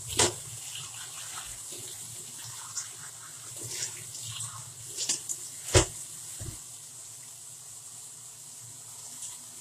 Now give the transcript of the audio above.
(no speech)